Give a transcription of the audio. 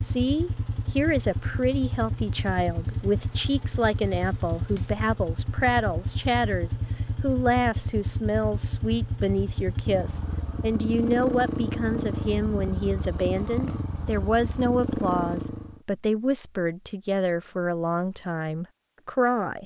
See, here is a pretty healthy child with cheeks like an apple, who babbles, prattles, chatters, who laughs, who smells sweet beneath your kiss. And do you know what becomes of him when he is abandoned? There was no applause, but they whispered together for a long time. Cry.